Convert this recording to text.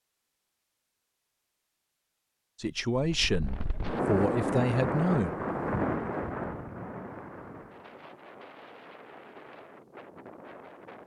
Situation, for if they had known.